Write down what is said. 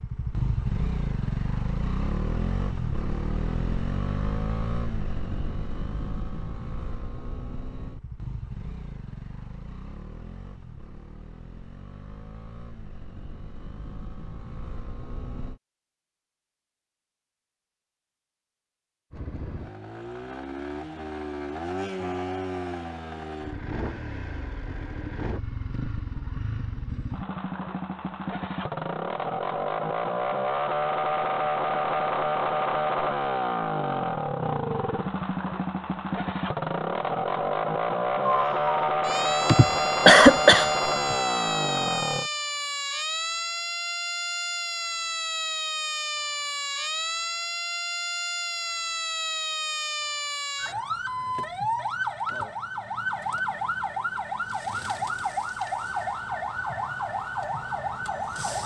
(no speech)